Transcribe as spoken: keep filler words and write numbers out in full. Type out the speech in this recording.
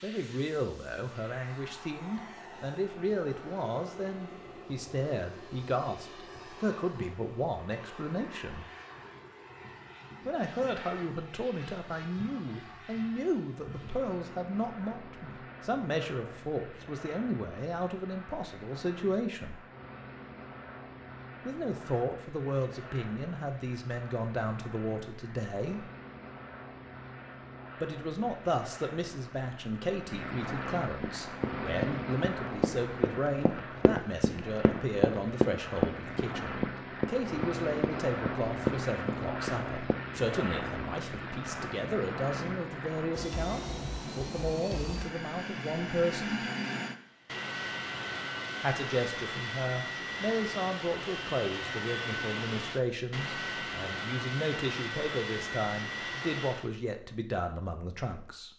Very real though, her anguish seemed, and if real it was, then... He stared, he gasped. There could be but one explanation. When I heard how you had torn it up, I knew, I knew that the pearls had not mocked me. Some measure of force was the only way out of an impossible situation. With no thought for the world's opinion had these men gone down to the water today. But it was not thus that Missus Batch and Katy greeted Clarence, when, lamentably soaked with rain, that messenger appeared on the threshold of the kitchen. Katy was laying the tablecloth for seven o'clock supper. Certainly I might have pieced together a dozen of the various accounts, put them all into the mouth of one person. At a gesture from her, Melisande brought to a close the rhythmical ministrations, and, using no tissue paper this time, did what was yet to be done among the trunks.